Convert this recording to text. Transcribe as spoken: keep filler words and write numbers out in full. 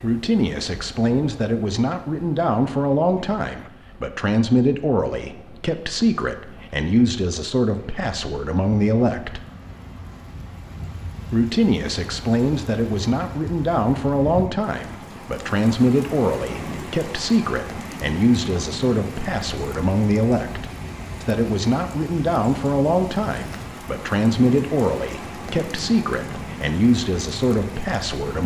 Rutinius explains that it was not written down for a long time, but transmitted orally, kept secret, and used as a sort of password among the elect. Rutinius explains that it was not written down for a long time, but transmitted orally, kept secret, and used as a sort of password among the elect. That it was not written down for a long time, but transmitted orally, kept secret, and used as a sort of password among